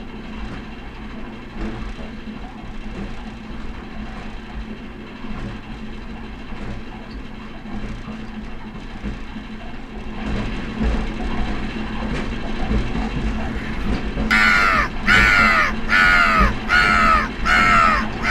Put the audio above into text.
(no speech)